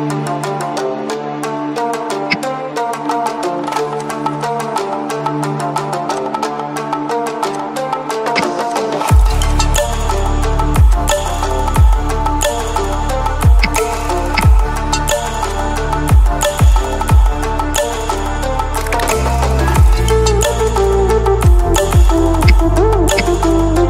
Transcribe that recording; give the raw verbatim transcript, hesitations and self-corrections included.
(no speech)